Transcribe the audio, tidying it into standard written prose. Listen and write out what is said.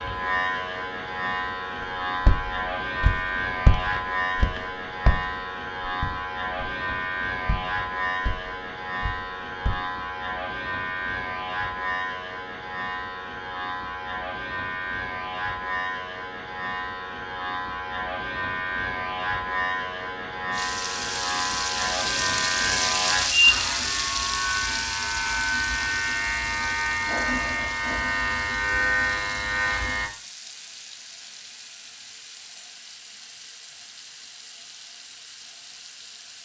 (no speech)